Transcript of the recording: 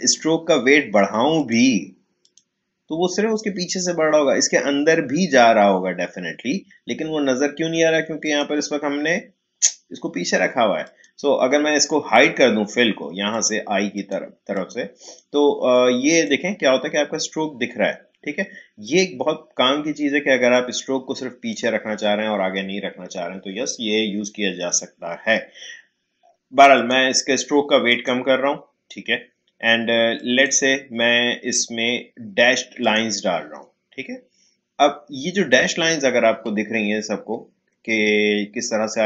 Stroke का wait बढ़ाऊं भी तो वो सिर्फ उसके पीछे से बढ़ रहा होगा, इसके अंदर भी जा रहा होगा डेफिनेटली, लेकिन वो नजर क्यों नहीं आ रहा? क्योंकि यहाँ पर इस वक्त हमने इसको पीछे रखा हुआ है। सो अगर मैं इसको हाइड कर दूं फिल को यहाँ से आई की तरफ से, तो ये देखें क्या होता है कि आपका स्ट्रोक दिख रहा है। ठीक है, ये एक बहुत काम की चीज है कि अगर आप स्ट्रोक को सिर्फ पीछे रखना चाह रहे हैं और आगे नहीं रखना चाह रहे हैं तो यस ये यूज किया जा सकता है। बहरहाल मैं इसके स्ट्रोक का वेट कम कर रहा हूँ, ठीक है, एंड लेट्स से मैं इसमें डैश्ड लाइंस डाल रहा हूँ। ठीक है, अब ये जो डैश लाइंस अगर आपको दिख रही हैं सबको कि किस तरह से